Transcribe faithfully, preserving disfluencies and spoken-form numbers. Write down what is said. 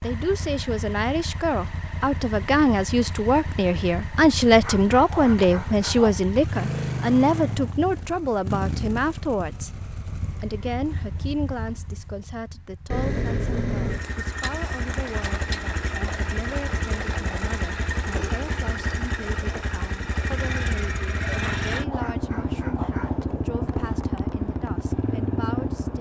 They do say she was an Irish girl, out of a gang as used to work near here, and she let him drop one day when she was in liquor, and never took no trouble about him afterwards." And again her keen glance disconcerted the tall, handsome girl, whose power over the world at that time had never extended to her mother, who had ever flushed and played with the fire, for the lady, in a very large mushroom hat, drove past her in the dusk, and bowed still